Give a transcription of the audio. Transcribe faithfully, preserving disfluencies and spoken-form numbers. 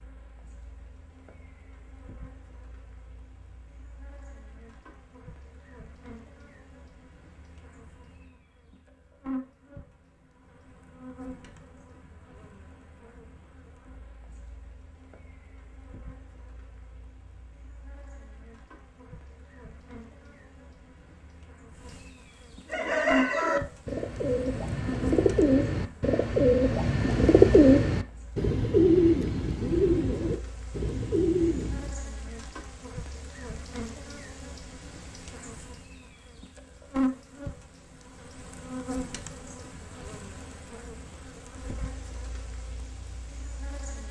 (no speech)